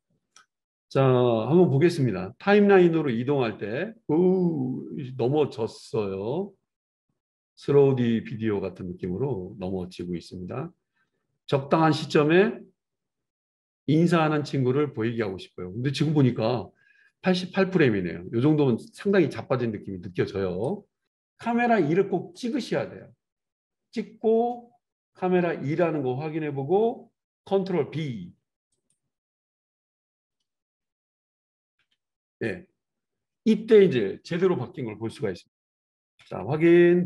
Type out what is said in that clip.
자, 한번 보겠습니다. 타임라인으로 이동할 때 넘어졌어요. 슬로우디 비디오 같은 느낌으로 넘어지고 있습니다. 적당한 시점에 인사하는 친구를 보이게 하고 싶어요. 근데 지금 보니까 88프레임이네요. 이 정도면 상당히 자빠진 느낌이 느껴져요. 카메라 2를 꼭 찍으셔야 돼요. 찍고 카메라 2라는 거 확인해보고 컨트롤 B. 네. 이때 이제 제대로 바뀐 걸 볼 수가 있습니다. 자, 확인.